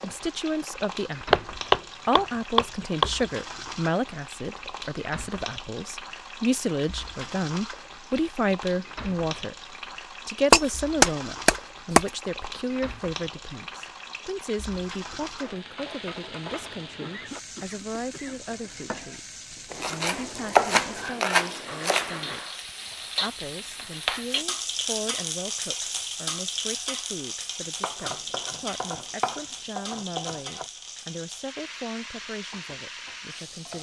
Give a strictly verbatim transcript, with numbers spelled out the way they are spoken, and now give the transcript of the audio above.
Constituents of the apple. All apples contain sugar, malic acid, or the acid of apples, mucilage, or gum, woody fiber, and water, together with some aroma, on which their peculiar flavor depends. Quinces may be properly cultivated in this country as a variety with other fruit trees, and may be planted in espaliers or standards. Apples, when peeled, cored, and well cooked, are a most grateful food for the dyspeptic. Plot makes excellent jam and marmalade, and there are several foreign preparations of it, which are considered